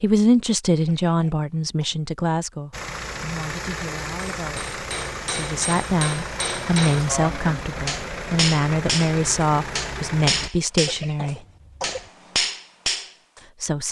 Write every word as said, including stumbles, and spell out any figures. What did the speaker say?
He was interested in John Barton's mission to Glasgow and wanted to hear all about it. So he sat down and made himself comfortable in a manner that Mary saw was meant to be stationary. So